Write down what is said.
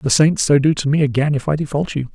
The Saints, so do to me again if I default you.